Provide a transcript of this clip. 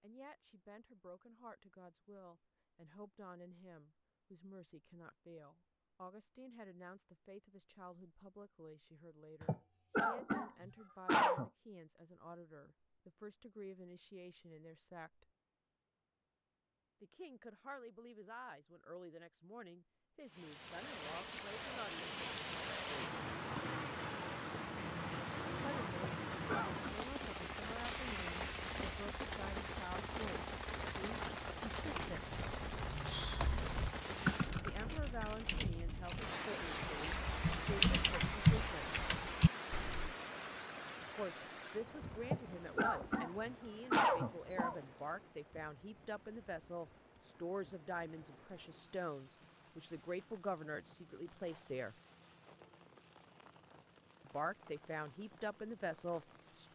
And yet she bent her broken heart to God's will, and hoped on in Him, whose mercy cannot fail. Augustine had announced the faith of his childhood publicly, she heard later. He had been entered by the Manichaeans as an auditor, the first degree of initiation in their sect. The king could hardly believe his eyes when early the next morning his new son-in-law placed an audience. Suddenly, about the middle of the summer afternoon, they broke aside a child's voice, insistent. The Emperor Valentinian held his courtly gave him position. Of course, this was granted him at once, and when he and his faithful Arab embarked, they found heaped up in the vessel stores of diamonds and precious stones, which the grateful governor had secretly placed there. They found heaped up in the vessel